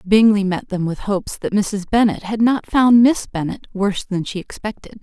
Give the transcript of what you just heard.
Bingley met them with hopes that Mrs. Bennet had not found Miss Bennet worse than she expected.